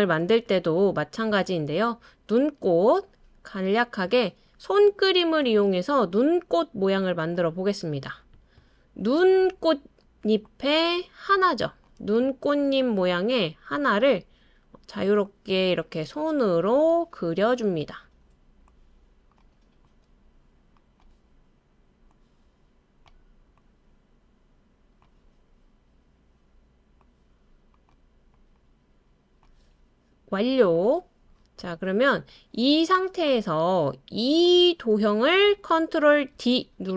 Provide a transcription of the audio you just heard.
만들 때도 마찬가지인데요. 눈꽃 간략하게 손그림을 이용해서 눈꽃 모양을 만들어 보겠습니다. 눈꽃잎의 하나죠. 눈꽃잎 모양의 하나를 자유롭게 이렇게 손으로 그려줍니다. 완료! 자, 그러면 이 상태에서 이 도형을 컨트롤 D